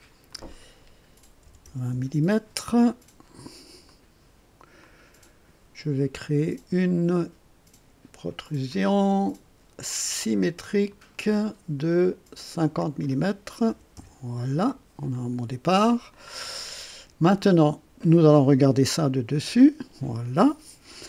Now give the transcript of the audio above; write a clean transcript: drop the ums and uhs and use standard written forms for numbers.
20 mm. Je vais créer une protrusion symétrique de 50 mm. Voilà, on a un bon départ. Maintenant, nous allons regarder ça de dessus. Voilà.